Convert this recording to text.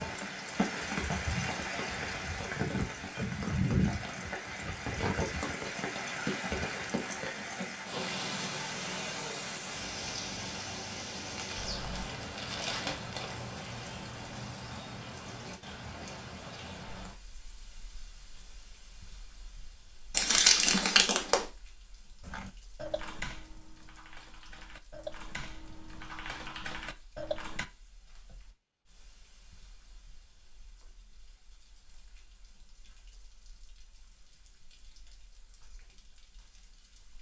(no speech)